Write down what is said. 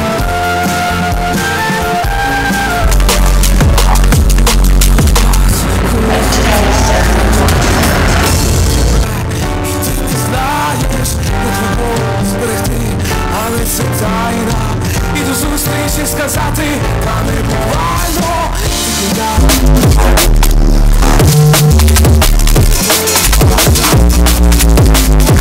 Іду зустрічі сказати, та не бувально.